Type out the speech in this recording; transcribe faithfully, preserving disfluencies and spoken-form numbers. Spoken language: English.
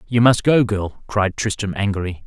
"You must go, girl," cried Tristram angrily.